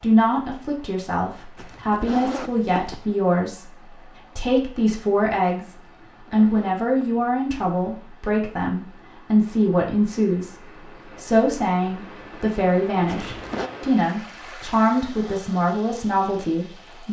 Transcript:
Do not afflict yourself, happiness will yet be yours. Take these 4 eggs, and whenever you are in trouble, break them, and see what ensues." So saying, the fairy vanished. Tina, charmed with this marvellous novelty,